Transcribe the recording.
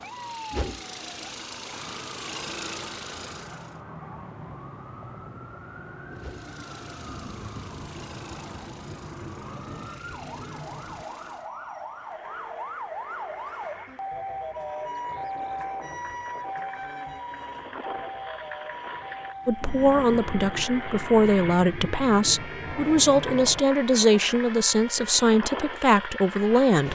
would pour on the production before they allowed it to pass would result in a standardization of the sense of scientific fact over the land.